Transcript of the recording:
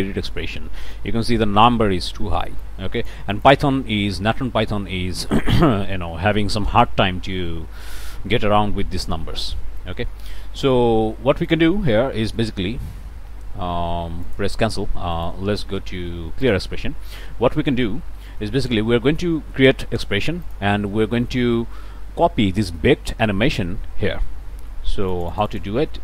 expression. You can see the number is too high. Okay, and Natron Python is having some hard time to get around with these numbers. Okay, so what we can do here is basically press cancel. Let's go to clear expression. What we can do is basically we're going to create expression and we're going to copy this baked animation here. So how to do it